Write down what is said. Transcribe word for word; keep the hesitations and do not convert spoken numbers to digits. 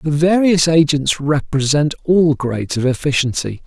The various agents represent all grades of efficiency.